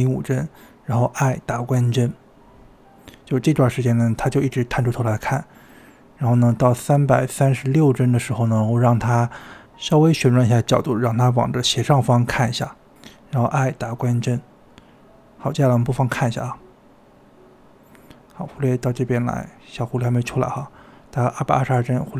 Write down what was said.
5帧，然后 I 打关帧。就这段时间呢，它就一直探出头来看。然后呢，到336帧的时候呢，我让它稍微旋转一下角度，让它往着斜上方看一下。然后 I 打关帧。好，接下来我们播放看一下啊。好，狐狸到这边来，小狐狸还没出来哈，大概222帧。